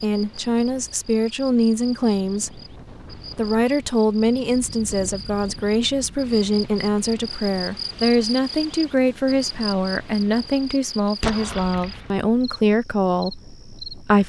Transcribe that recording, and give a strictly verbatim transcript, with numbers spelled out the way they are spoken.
and China's spiritual needs and claims. The writer told many instances of God's gracious provision in answer to prayer. There is nothing too great for His power, and nothing too small for His love. My own clear call. I